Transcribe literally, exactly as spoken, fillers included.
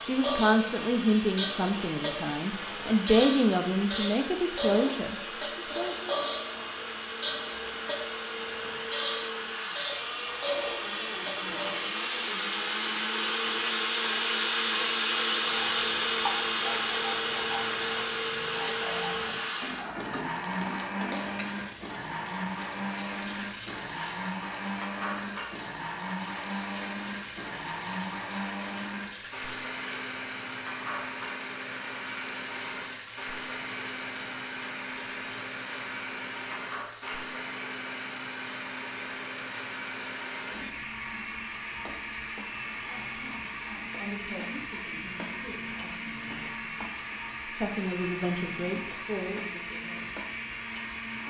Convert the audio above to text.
She was constantly hinting something of the kind and begging of him to make a disclosure. Chucking a little bunch of grapes forward.